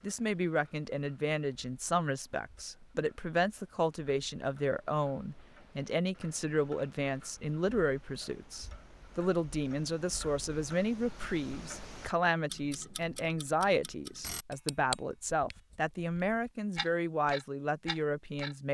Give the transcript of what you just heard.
This may be reckoned an advantage in some respects, but it prevents the cultivation of their own and any considerable advance in literary pursuits. The little demons are the source of as many reprieves, calamities, and anxieties as the Babel itself, that the Americans very wisely let the Europeans make